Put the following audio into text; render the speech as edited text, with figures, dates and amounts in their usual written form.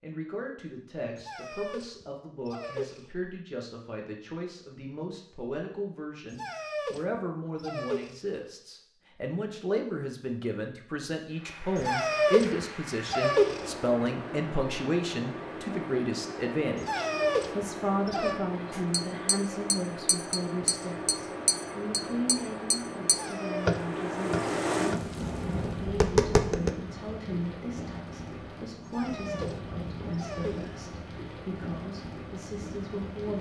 In regard to the text, the purpose of the book has appeared to justify the choice of the most poetical version wherever more than one exists, and much labor has been given to present each poem in disposition, spelling, and punctuation to the greatest advantage. His father provided him the handsome works with golden steps, and the queen made him a feast of all matters and gave him to her and told him that this task was quite as difficult as the rest, because the sisters were all